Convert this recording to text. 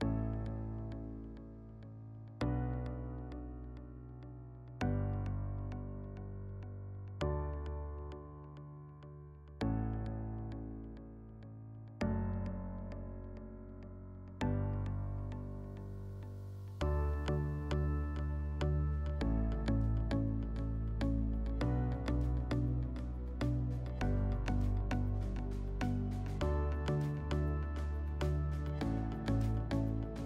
(no speech)